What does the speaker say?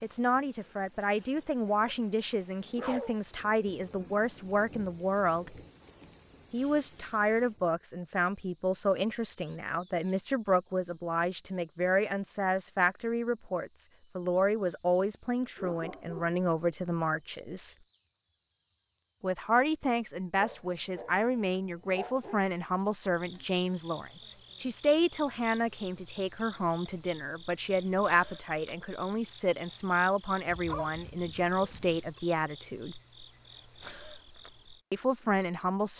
It's naughty to fret, but I do think washing dishes and keeping things tidy is the worst work in the world. He was tired of books and found people so interesting now that Mr. Brooke was obliged to make very unsatisfactory reports, for Laurie was always playing truant and running over to the marches. With hearty thanks and best wishes, I remain your grateful friend and humble servant, James Lawrence. She stayed till Hannah came to take her home to dinner, but she had no appetite and could only sit and smile upon everyone in a general state of beatitude. Grateful friend and humble servant.